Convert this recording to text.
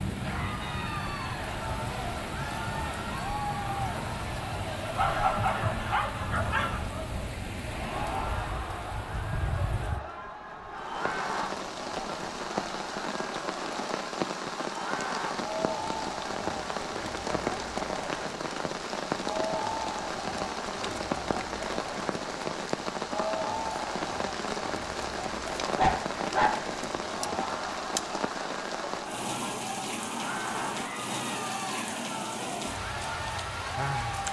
(no speech)